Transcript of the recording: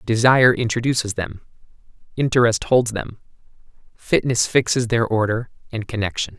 Desire introduces them. Interest holds them. Fitness fixes their order and connection.